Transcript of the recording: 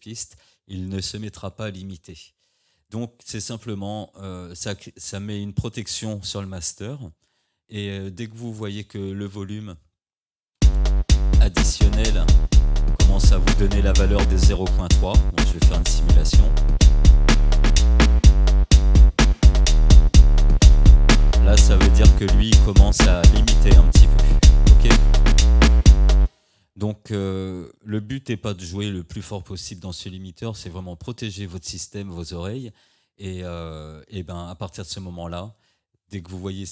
piste, il ne se mettra pas à l'imiter. Donc c'est simplement, ça met une protection sur le master, et dès que vous voyez que le volume additionnel commence à vous donner la valeur des 0.3, bon, je vais faire une simulation. Là, ça veut dire que lui, il commence à limiter un petit peu. Okay. Donc, le but n'est pas de jouer le plus fort possible dans ce limiteur, c'est vraiment protéger votre système, vos oreilles. Et ben, à partir de ce moment-là, dès que vous voyez